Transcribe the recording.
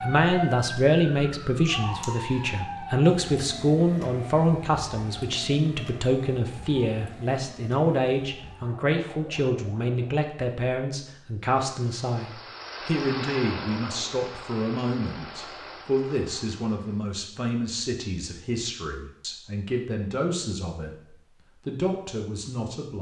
A man thus rarely makes provisions for the future, and looks with scorn on foreign customs which seem to betoken a fear lest in old age ungrateful children may neglect their parents and cast them aside. Here indeed we must stop for a moment, for this is one of the most famous cities of history, and give them doses of it. The doctor was not obliged